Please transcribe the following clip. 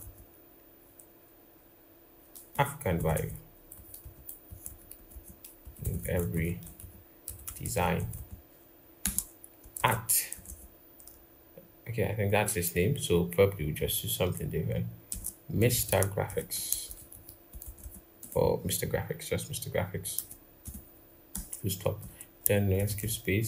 African vibe in every design art. Okay, I think that's his name, so probably we'll just do something different. Mr. Graphics, or Mr. Graphics, just Mr. Graphics, full stop. Then let's give space.